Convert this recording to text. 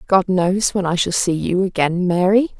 God knows when I shall see you again, Mary.